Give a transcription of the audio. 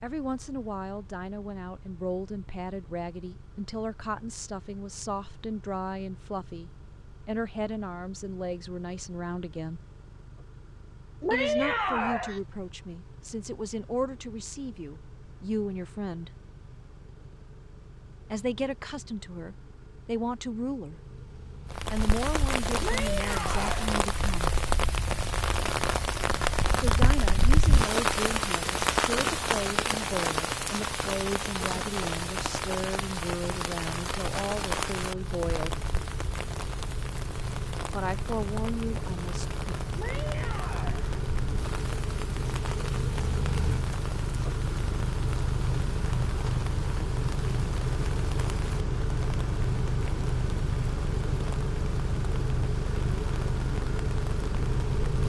Every once in a while Dinah went out and rolled and patted Raggedy until her cotton stuffing was soft and dry and fluffy, and her head and arms and legs were nice and round again. It is not for you to reproach me, since it was in order to receive you, you and your friend. As they get accustomed to her, they want to rule her, and the more one gives them, the more exacting you become. So Dinah, using old broom handles, stirred the clothes and boiled, and the clothes and Raggedy Ann were stirred and whirled around until all were thoroughly boiled. But I forewarn you, I must cook.